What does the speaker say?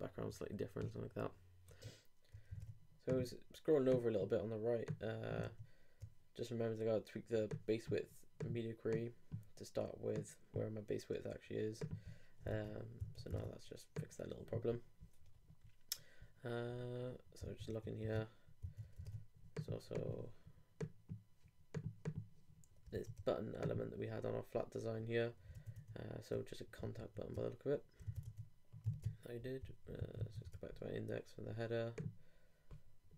background slightly different, something like that. So I was scrolling over a little bit on the right, just remembered I got to tweak the base width media query to start with where my base width actually is. So now let's just fix that little problem. So just looking here, so this button element that we had on our flat design here, so just a contact button by the look of it. I did, so let's go back to our index for the header.